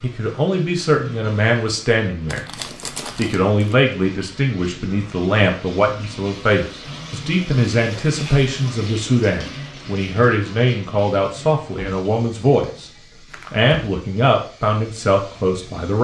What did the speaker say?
He could only be certain that a man was standing there. He could only vaguely distinguish beneath the lamp the whiteness of a face. He was deep in his anticipations of the Soudan when he heard his name called out softly in a woman's voice, and, looking up, found himself close by the